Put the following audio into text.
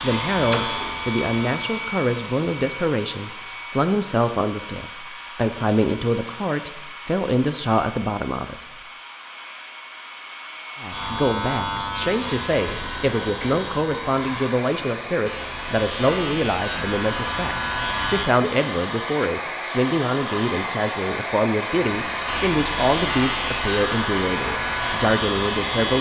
Then Harold, with the unnatural courage born of desperation, flung himself on the stair, and climbing into the cart, fell in the straw at the bottom of it. Go back. Strange to say, it was with no corresponding jubilation of spirits that I slowly realized the momentous fact. She found Edward before us, swinging on a gate and chanting a formula ditty in which all the beasts appeared in duet, jargoning with the circle